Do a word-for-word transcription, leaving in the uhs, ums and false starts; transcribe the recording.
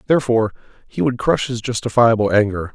Therefore, he would crush his justifiable anger